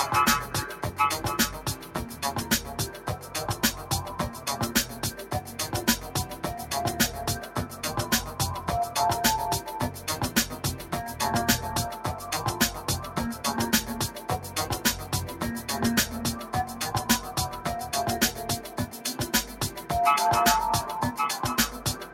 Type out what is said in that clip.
(no speech)